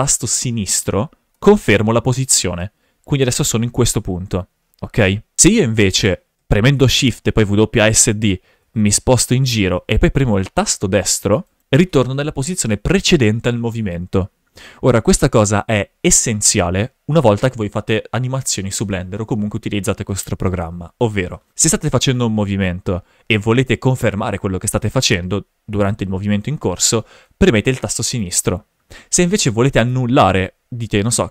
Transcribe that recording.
tasto sinistro, confermo la posizione. Quindi adesso sono in questo punto, ok? Se io invece, premendo Shift e poi WASD, mi sposto in giro e poi premo il tasto destro, ritorno nella posizione precedente al movimento. Ora, questa cosa è essenziale una volta che voi fate animazioni su Blender o comunque utilizzate questo programma, ovvero, se state facendo un movimento e volete confermare quello che state facendo durante il movimento in corso, premete il tasto sinistro. Se invece volete annullare, dite, non so,